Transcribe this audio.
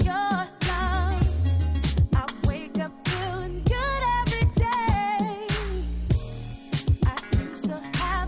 (no speech)